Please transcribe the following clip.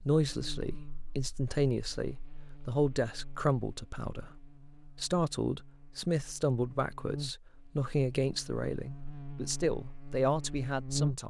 Noiselessly, instantaneously, the whole desk crumbled to powder. Startled, Smith stumbled backwards, knocking against the railing. But still, they are to be had sometimes.